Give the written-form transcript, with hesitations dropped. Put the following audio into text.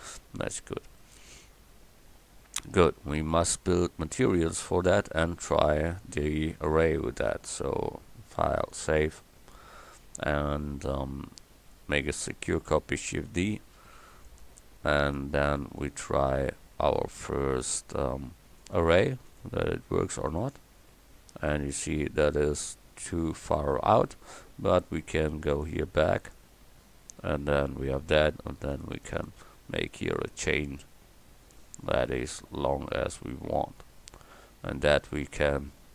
That's good. Good. We must build materials for that and try the array with that. So file, save, and make a secure copy, Shift D, and then we try our first array, that it works or not. And you see that is too far out, but we can go here back, and then we have that, and then we can make here a chain that is long as we want, and that we can